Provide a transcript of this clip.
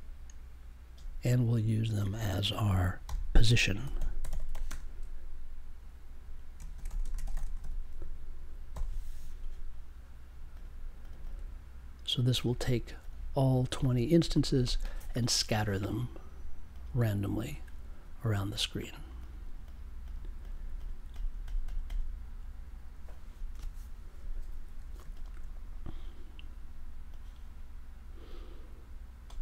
and we'll use them as our position. So this will take all 20 instances and scatter them randomly around the screen.